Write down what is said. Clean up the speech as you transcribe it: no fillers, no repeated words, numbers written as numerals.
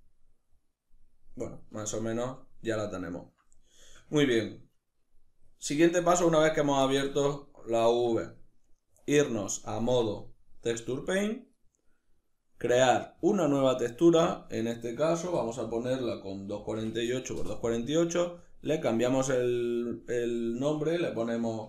Bueno, más o menos ya la tenemos. Muy bien. Siguiente paso, una vez que hemos abierto la UV. Irnos a modo Texture Paint. Crear una nueva textura. En este caso vamos a ponerla con 248 por 248. Le cambiamos el nombre, le ponemos